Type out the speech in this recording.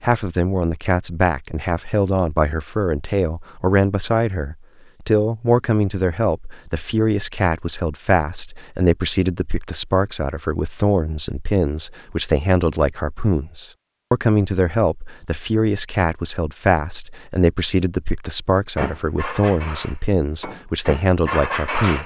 Half of them were on the cat's back and half held on by her fur and tail or ran beside her, till, more coming to their help, the furious cat was held fast, and they proceeded to pick the sparks out of her with thorns and pins, which they handled like harpoons. More coming to their help, the furious cat was held fast, and they proceeded to pick the sparks out of her with thorns and pins, which they handled like harpoons.